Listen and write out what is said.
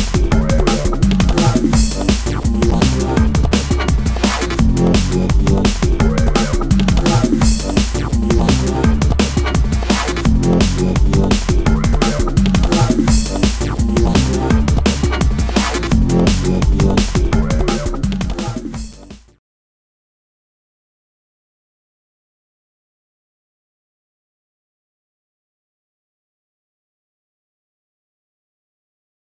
(no speech)